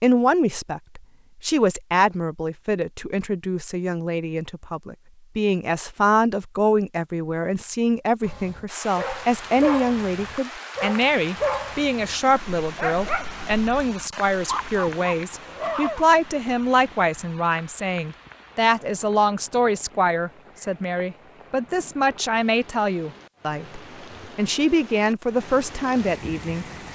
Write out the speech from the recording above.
In one respect, she was admirably fitted to introduce a young lady into public, being as fond of going everywhere and seeing everything herself as any young lady could. And Mary, being a sharp little girl, and knowing the squire's pure ways, replied to him likewise in rhyme, saying, "That is a long story, squire," said Mary, "but this much I may tell you." And she began for the first time that evening